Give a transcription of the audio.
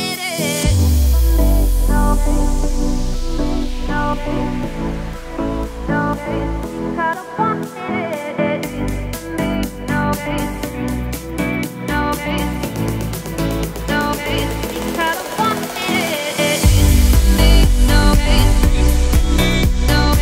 (no speech)